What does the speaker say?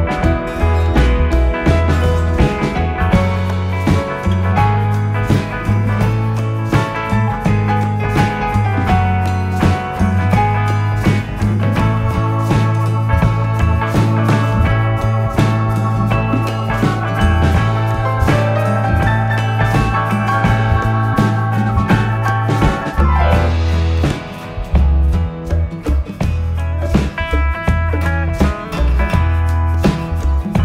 (no speech)